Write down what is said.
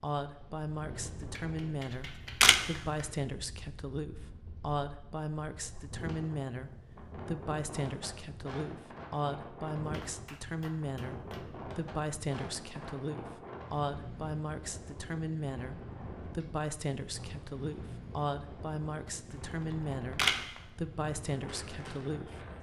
Awed by Mark's determined manner, the bystanders kept aloof. Awed by Mark's determined manner, the bystanders kept aloof. Awed by Mark's determined manner, the bystanders kept aloof. Awed by Mark's determined manner, the bystanders kept aloof. Awed by Mark's determined manner, the bystanders kept aloof.